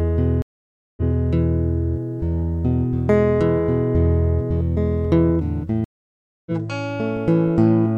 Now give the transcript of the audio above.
(no speech)